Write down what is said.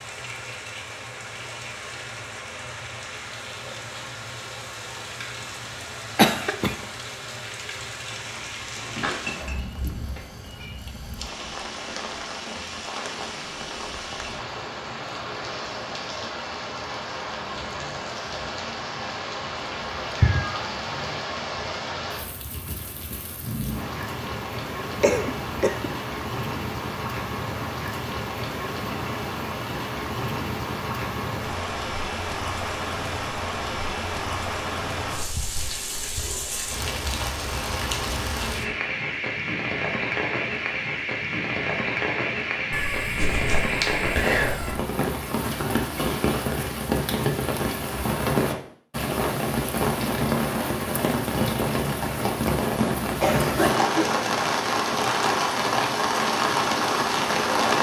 (no speech)